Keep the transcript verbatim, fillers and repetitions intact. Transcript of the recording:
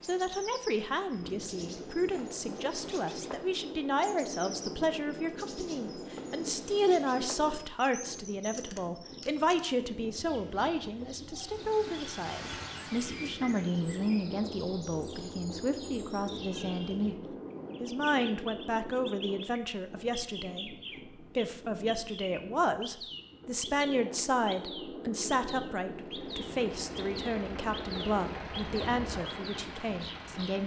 So that on every hand, you see, prudence suggests to us that we should deny ourselves the pleasure of your company, and steal in our soft hearts to the inevitable, invite you to be so obliging as to step over the side. Mister Shelmardine was leaning against the old boat, but he came swiftly across to the sand to meet me. His mind went back over the adventure of yesterday. If of yesterday it was, the Spaniard sighed and sat upright to face the returning Captain Blood with the answer for which he came.